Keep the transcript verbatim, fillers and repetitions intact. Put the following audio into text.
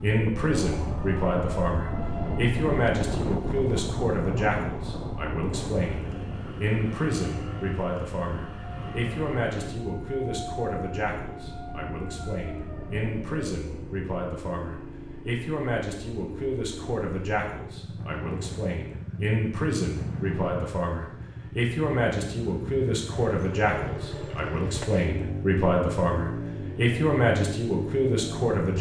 "In prison," replied the farmer. "If your majesty will clear this court of the jackals, I will explain." "In prison," replied the farmer. "If your majesty will clear this court of the jackals, I will explain." "In prison," replied the farmer. "If your majesty will clear this court of the jackals, I will explain." "In prison," replied the farmer. "If your majesty will clear this court of the jackals, I will explain," replied the farmer. "If your majesty will clear this court of the